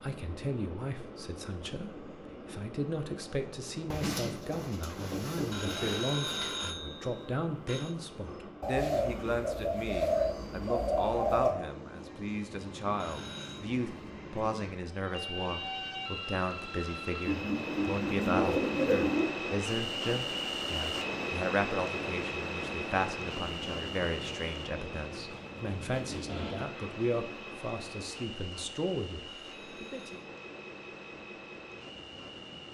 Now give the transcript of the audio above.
"I can tell you, wife," said Sancho, "if I did not expect to see myself governor of an island before long, I would drop down dead on the spot." Then he glanced at me and looked all about him, as pleased as a child. The youth, pausing in his nervous walk, looked down at the busy figure. "Going to be a battle, sure. Isn't it, Jim?" Yes. They had a rapid altercation in which they fastened upon each other various strange epithets. "Man fancies, no doubt, that we are fast asleep in the straw with you.